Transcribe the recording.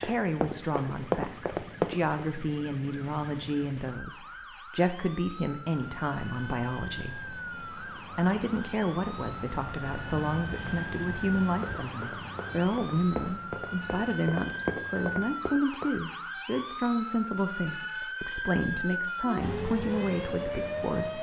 Carrie was strong on facts, geography and meteorology and those. Jeff could beat him any time on biology. And I didn't care what it was they talked about so long as it connected with human life somehow. They're all women. In spite of their nondescript clothes, nice women too. Good, strong, sensible faces, explained to make signs pointing away toward the big forest.